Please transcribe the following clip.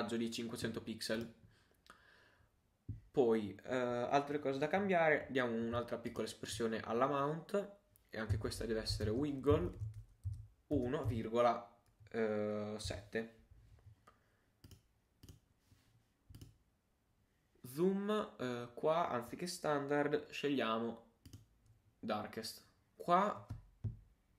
di 500 pixel. Poi altre cose da cambiare, diamo un'altra piccola espressione alla mount, e anche questa deve essere wiggle 1,7. Zoom, qua anziché standard scegliamo darkest. Qua